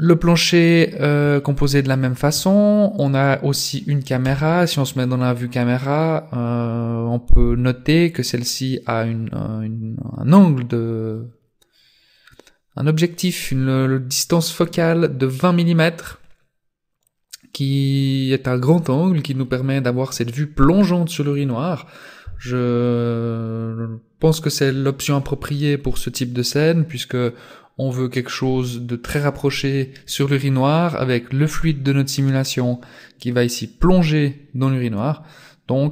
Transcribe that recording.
Le plancher composé de la même façon. On a aussi une caméra. Si on se met dans la vue caméra, on peut noter que celle-ci a un angle un objectif, une distance focale de 20 mm, qui est un grand angle qui nous permet d'avoir cette vue plongeante sur l'urinoir. Je pense que c'est l'option appropriée pour ce type de scène, puisque on veut quelque chose de très rapproché sur l'urinoir, avec le fluide de notre simulation qui va ici plonger dans l'urinoir. Donc